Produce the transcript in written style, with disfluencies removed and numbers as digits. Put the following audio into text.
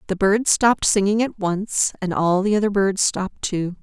The bird stopped singing at once, and all the other birds stopped too.